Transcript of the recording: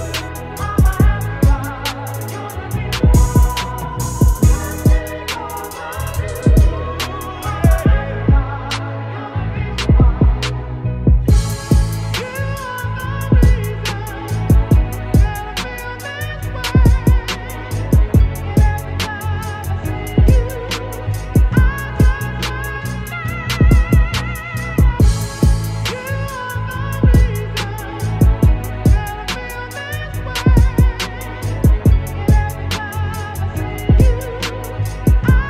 (no speech)